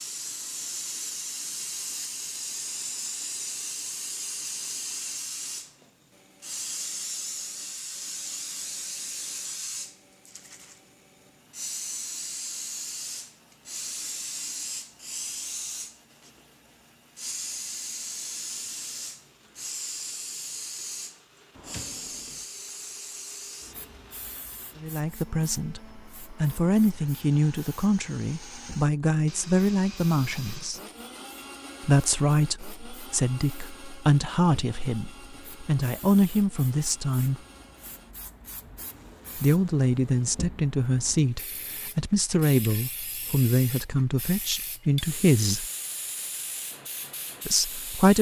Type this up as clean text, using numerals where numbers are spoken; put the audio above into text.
Like the present, and for anything he knew to the contrary, by guides very like the Martians. "That's right," said Dick, "and hearty of him, and I honour him from this time." The old lady then stepped into her seat, and Mr. Abel, whom they had come to fetch, into his. "Quite a